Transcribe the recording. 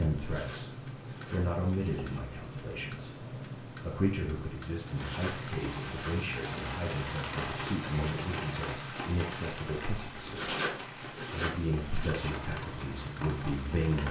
and threats were not omitted in my calculations. A creature who could exist in the ice caves of the glaciers and hide himself from pursuit from the visions of inaccessible precipices. A being possessing faculties would be vain